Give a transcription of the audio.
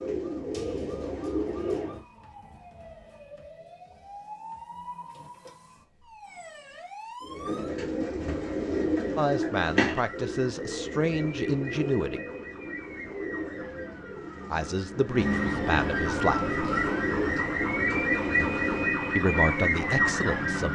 Man practices strange ingenuity, as is the brief man of his life. He remarked on the excellence of